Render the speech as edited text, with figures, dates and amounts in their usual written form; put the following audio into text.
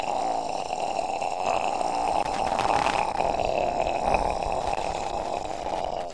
(no speech)